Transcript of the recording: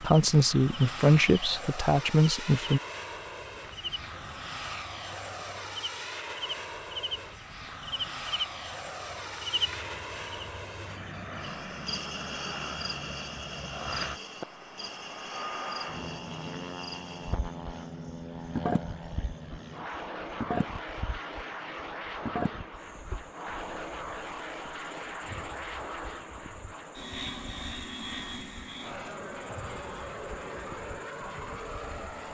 constancy in friendships, attachments, and